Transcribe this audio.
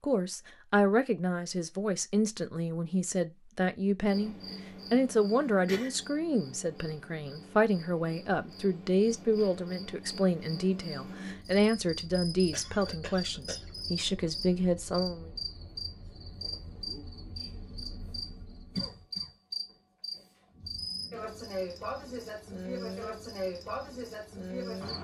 course, I recognized his voice instantly when he said, "That you, Penny?" "And it's a wonder I didn't scream," said Penny Crane, fighting her way up through dazed bewilderment to explain in detail, in answer to Dundee's pelting questions. He shook his big head sullenly.